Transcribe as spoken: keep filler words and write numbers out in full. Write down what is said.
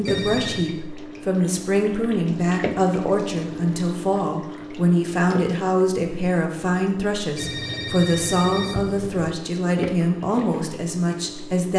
the brush heap from the spring pruning back of the orchard until fall, when he found it housed a pair of fine thrushes, for the song of the thrush delighted him almost as much as that